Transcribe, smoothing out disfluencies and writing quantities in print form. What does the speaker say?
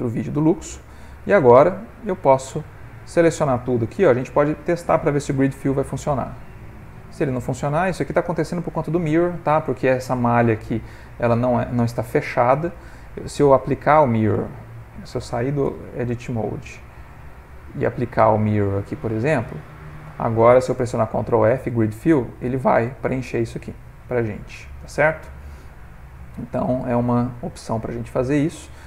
o vídeo do Luxo. E agora eu posso selecionar tudo aqui, ó, a gente pode testar para ver se o Grid Fill vai funcionar. Se ele não funcionar, isso aqui está acontecendo por conta do Mirror, tá? Porque essa malha aqui ela não está fechada. Se eu aplicar o Mirror, se eu sair do Edit Mode e aplicar o Mirror aqui, por exemplo, agora se eu pressionar Ctrl F, Grid Fill, ele vai preencher isso aqui pra gente, tá certo? Então é uma opção para a gente fazer isso.